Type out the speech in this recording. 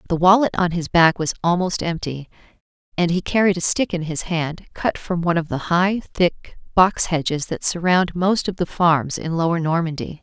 The wallet on his back was almost empty, and he carried a stick in his hand, cut from one of the high, thick box hedges that surround most of the farms in Lower Normandy.